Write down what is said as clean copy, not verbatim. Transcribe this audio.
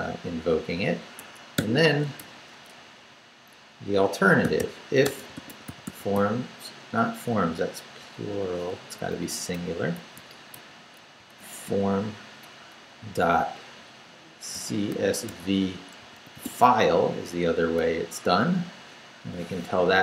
invoking it. And then the alternative, if forms, not forms, that's plural, it's got to be singular, form dot CSV file is the other way it's done. And we can tell that